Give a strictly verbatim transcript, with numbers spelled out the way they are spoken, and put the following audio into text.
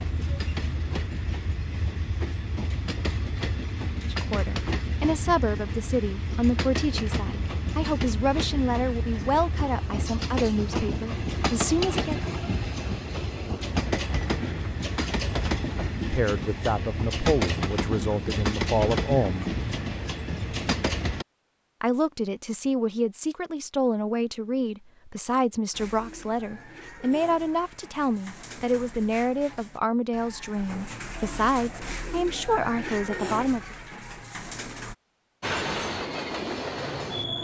Quarter, in a suburb of the city on the Portici side. I hope his rubbish and letter will be well cut up by some other newspaper as soon as it gets... Paired with that of Napoleon, which resulted in the fall of Ulm. I looked at it to see what he had secretly stolen away to read, besides Mister Brock's letter, and made out enough to tell me that it was the narrative of Armadale's dreams. Besides, I am sure Arthur is at the bottom of it.